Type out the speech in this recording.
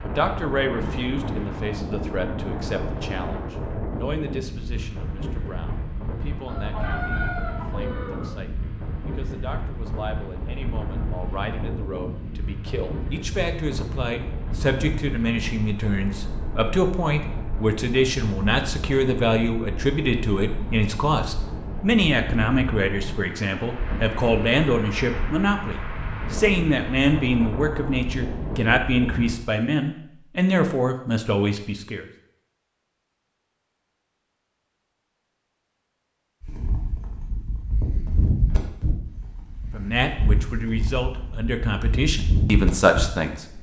Dr. Ray refused in the face of the threat to accept the challenge. Knowing the disposition of Mr. Brown, people in that county were inflamed with excitement, because the doctor was liable at any moment while riding in the road to be killed. Each factor is applied subject to diminishing returns up to a point where sedition will not secure the value attributed to it in its cost. Many economic writers, for example, have called land ownership monopoly, saying that land being the work of nature cannot be increased by men, and therefore must always be scarce. From that which would result under competition. Even such things